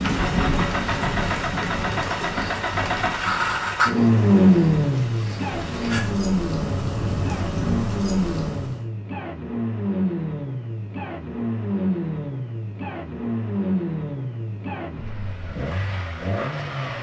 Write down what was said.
(no speech)